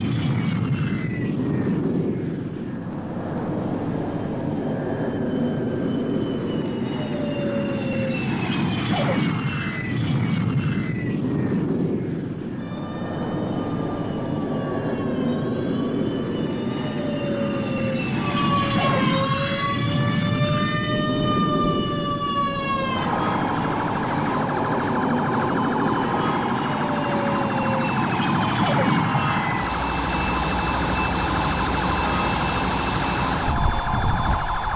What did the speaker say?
(no speech)